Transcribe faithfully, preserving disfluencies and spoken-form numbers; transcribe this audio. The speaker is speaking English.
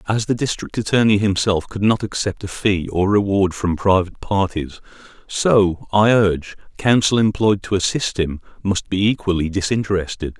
As the District Attorney himself could not accept a fee or reward from private parties, so, I urge, counsel employed to assist him must be equally disinterested.